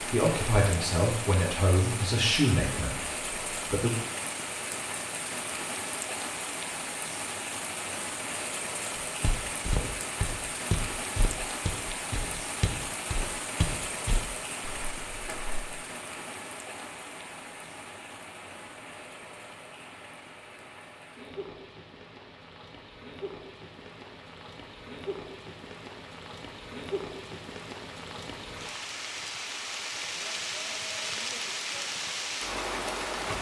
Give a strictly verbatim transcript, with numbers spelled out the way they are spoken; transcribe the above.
He occupied himself, when at home, as a shoemaker, but the